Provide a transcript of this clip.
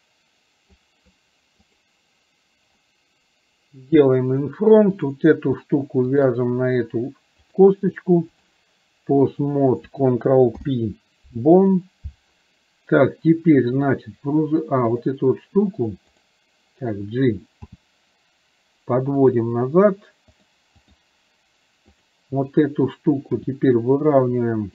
Делаем инфронт, вот эту штуку вяжем на эту косточку. Postmod Ctrl-P Bone. Так, теперь, значит, вот эту вот штуку, так, G, подводим назад. Вот эту штуку теперь выравниваем